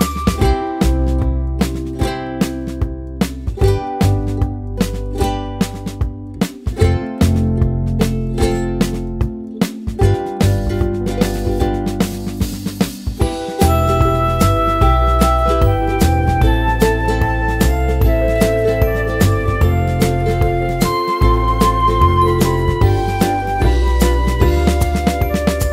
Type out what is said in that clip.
(no speech)